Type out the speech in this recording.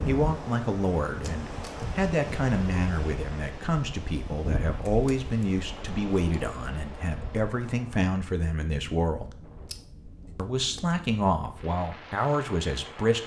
He walked like a lord and had that kind of manner with him that comes to people that have always been used to be waited on and have everything found for them in this world. Was slacking off while ours was as brisk